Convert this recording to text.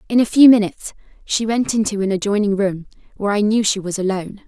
In a few minutes, she went into an adjoining room, where I knew she was alone.